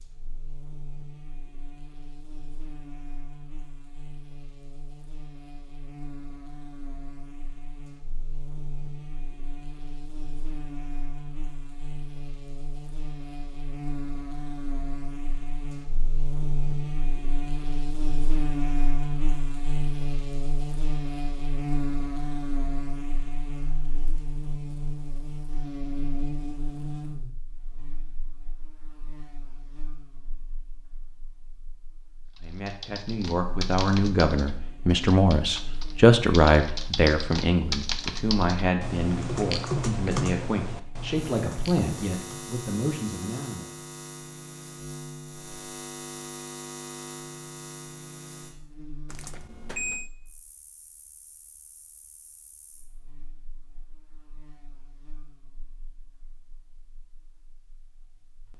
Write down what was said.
Met at New York with our new governor, Mr. Morris, just arrived there from England, with whom I had been before intimately acquainted. Shaped like a plant, yet with the motions of an animal.